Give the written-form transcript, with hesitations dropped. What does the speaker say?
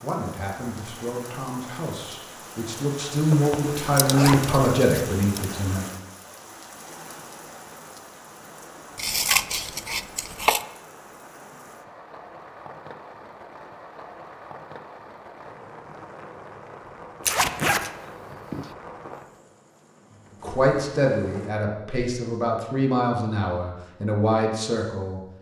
One that happened destroyed Tom's house, which looked still more entirely apologetic beneath its inert. Quite steadily, at a pace of about 3 miles an hour, in a wide circle,